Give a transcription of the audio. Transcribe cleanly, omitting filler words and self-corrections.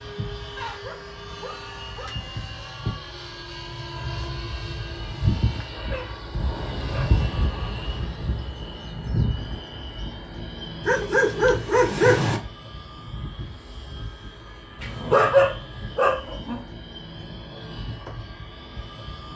(no speech)